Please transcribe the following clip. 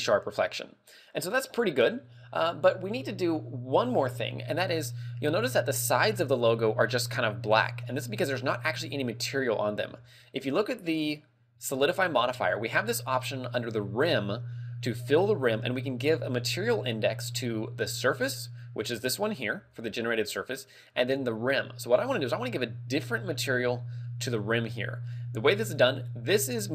sharp reflection. And so that's pretty good. But we need to do one more thing, and that is, you'll notice that the sides of the logo are just kind of black, and this is because there's not actually any material on them. If you look at the Solidify modifier, we have this option under the rim to fill the rim, and we can give a material index to the surface, which is this one here for the generated surface, and then the rim. So what I want to do is I want to give a different material to the rim here. The way this is done, this is